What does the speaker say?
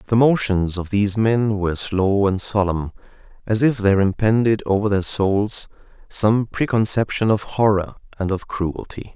The motions of these men were slow and solemn, as if there impended over their souls some preconception of horror and of cruelty.